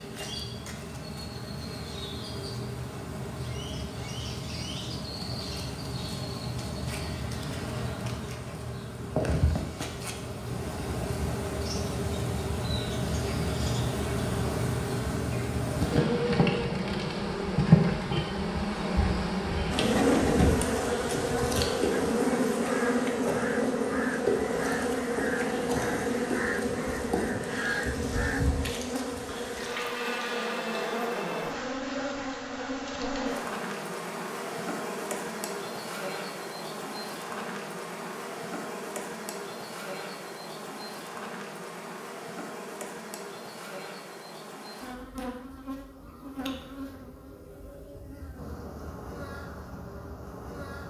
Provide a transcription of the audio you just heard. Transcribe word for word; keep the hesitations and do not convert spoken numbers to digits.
(no speech)